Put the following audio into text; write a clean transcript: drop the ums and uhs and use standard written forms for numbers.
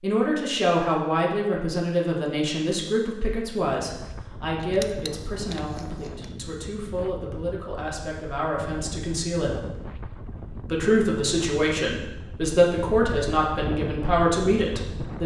In order to show how widely representative of the nation this group of pickets was, I give its personnel complete. It's were too full of the political aspect of our offense to conceal it. The truth of the situation is that the court has not been given power to meet it.